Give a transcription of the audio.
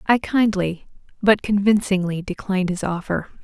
I kindly, but convincingly declined his offer.